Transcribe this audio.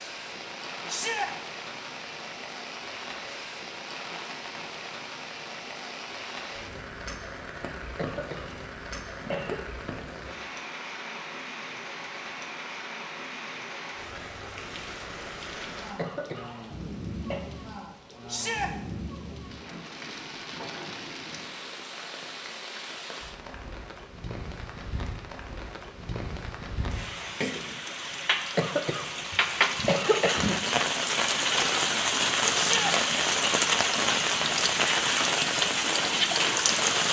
Shit! Shit!